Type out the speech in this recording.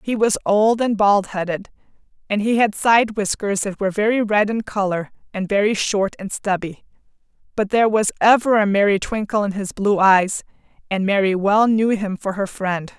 He was old and bald-headed, and he had side whiskers that were very red in color and very short and stubby. But there was ever a merry twinkle in his blue eyes, and Mary well knew him for her friend.